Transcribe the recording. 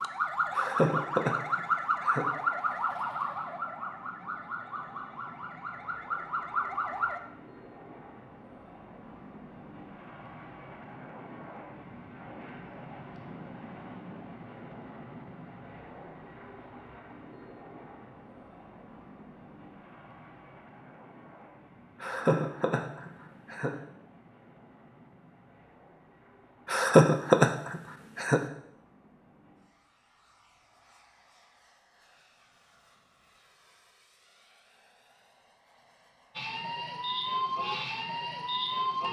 (no speech)